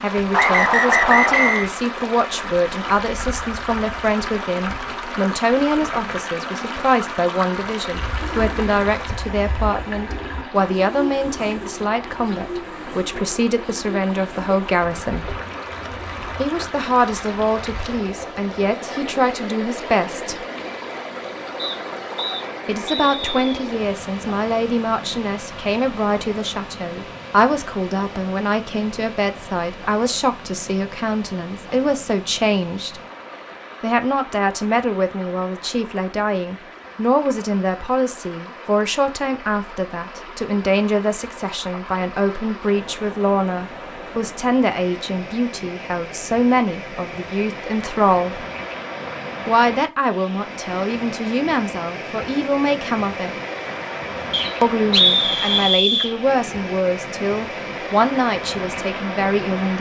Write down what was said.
Having returned to this party, he received the watchword and other assistance from their friends within. Montoni and his officers were surprised by one division, who had been directed to their apartment, while the other maintained the slight combat which preceded the surrender of the whole garrison. He was the hardest of all to please, and yet he tried to do his best. It is about 20 years since my Lady Marchioness came a bride to the chateau. I was called up, and when I came to her bedside, I was shocked to see her countenance. It was so changed. They had not dared to meddle with me while the chief lay dying, nor was it in their policy, for a short time after that, to endanger their succession by an open breach with Lorna, whose tender age and beauty held so many of the youth in thrall. Why, that I will not tell even to you, ma'amselle, for evil may come of it. All gloomy, and my lady grew worse and worse, till one night she was taken very ill indeed.